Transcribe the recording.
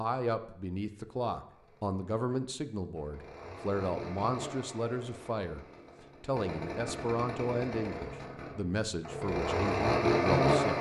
High up beneath the clock, on the government signal board, flared out monstrous letters of fire, telling in Esperanto and English the message for which England would well